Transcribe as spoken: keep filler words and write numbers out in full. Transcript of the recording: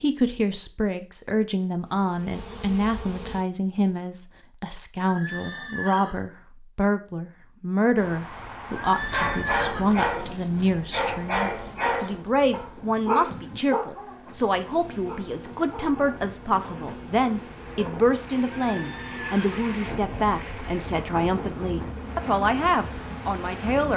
He could hear Spriggs urging them on and anathematizing him as a scoundrel, robber, burglar, murderer, who ought to be swung up to the nearest tree. To be brave, one must be cheerful, so I hope you will be as good-tempered as possible." Then it burst into flame, and the Woozy stepped back and said triumphantly, "That's all I have on my tail